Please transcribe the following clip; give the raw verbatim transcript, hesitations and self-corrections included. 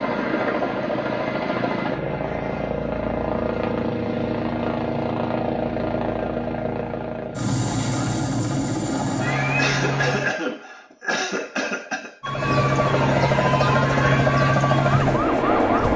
(no speech)